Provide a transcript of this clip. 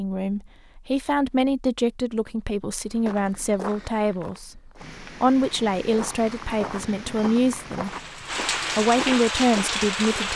room, he found many dejected-looking people sitting around several tables, on which lay illustrated papers meant to amuse them, awaiting their turns to be admitted